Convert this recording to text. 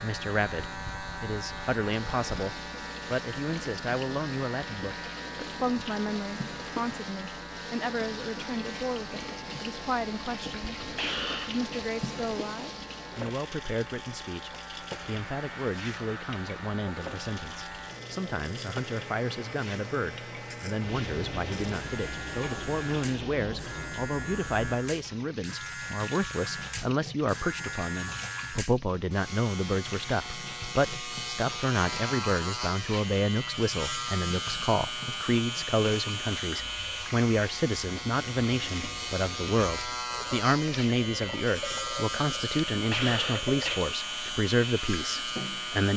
"Mr. Rapid, it is utterly impossible; but if you insist I will loan you a Latin book." It clung to my memory, haunted me, and ever as it returned it bore with it the disquieting question: is Mr. Graves still alive? In a well prepared written speech the emphatic word usually comes at one end of the sentence. Sometimes a hunter fires his gun at a bird, and then wonders why he did not hit it, though the poor milliner's wares, although beautified by lace and ribbons, are worthless unless you are perched upon them. Popopo did not know the birds were stuffed, but stuffed or not, every bird is bound to obey a knook's whistle and a knook's call, creeds, colors, and countries, when we are citizens not of a nation but of the world. The armies and navies of the earth will constitute an international police force to preserve the peace, and the